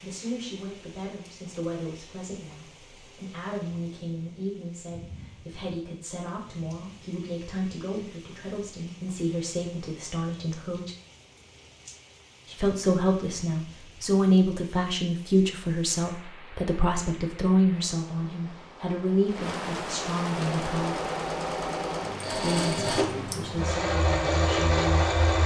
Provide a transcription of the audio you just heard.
As soon as she went for bed, since the weather was pleasant now, and Adam, when he came in the evening, said if Hetty could set off tomorrow, he would make time to go with her to Treddleston and see her safe into the Stoniton coach. She felt so helpless now, so unable to fashion a future for herself, that the prospect of throwing herself on him had a relief in it that was stronger than the cold. Which they said